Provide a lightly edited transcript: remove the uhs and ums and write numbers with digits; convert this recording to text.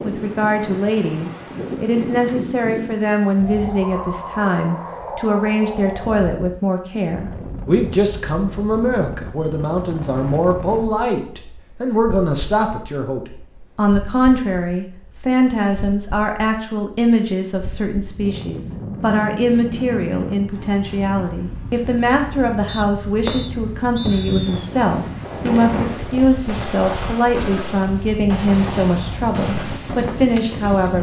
With regard to ladies, it is necessary for them when visiting at this time to arrange their toilet with more care. We've just come from America, where the mountains are more polite, and we're going to stop at your hotel. On the contrary, phantasms are actual images of certain species, but are immaterial in potentiality. If the master of the house wishes to accompany you himself, you must excuse yourself politely from giving him so much trouble, but finish, however,